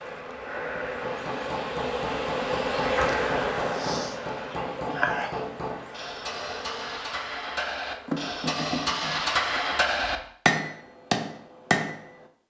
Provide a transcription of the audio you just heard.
(no speech)